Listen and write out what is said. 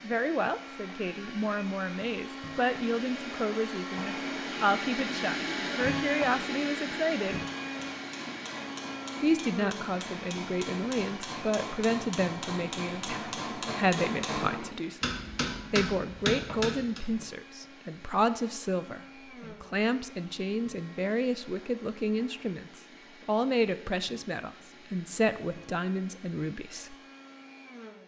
"Very well," said Katie, more and more amazed, but yielding to Cobra's eagerness. "I'll keep it shut." Her curiosity was excited. These did not cause them any great annoyance, but prevented them from making an attack, had they been inclined to do so. They bore great golden pincers, and prods of silver, and clamps and chains and various wicked-looking instruments, all made of precious metals, and set with diamonds and rubies.